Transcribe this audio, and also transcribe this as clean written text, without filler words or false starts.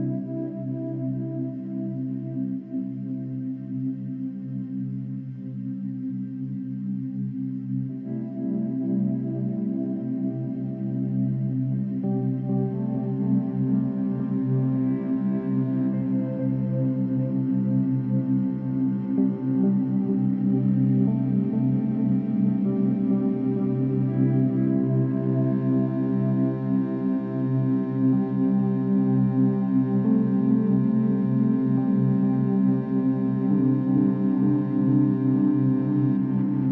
(no speech)